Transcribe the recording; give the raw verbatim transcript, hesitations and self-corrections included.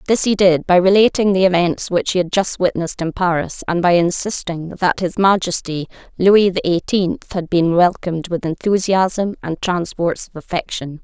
This he did by relating the events which he had just witnessed in Paris, and by insisting that His Majesty Louis the eighteenth had been welcomed with enthusiasm and transports of affection.